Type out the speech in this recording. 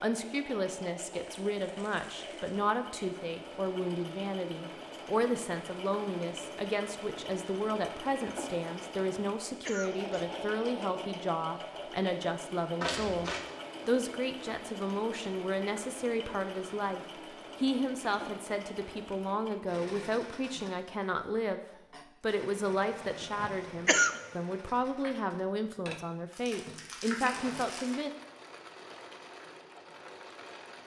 Unscrupulousness gets rid of much, but not of toothache or wounded vanity, or the sense of loneliness, against which, as the world at present stands, there is no security but a thoroughly healthy jaw and a just loving soul. Those great jets of emotion were a necessary part of his life. He himself had said to the people long ago, "Without preaching I cannot live," but it was a life that shattered him and would probably have no influence on their fate. In fact, he felt convinced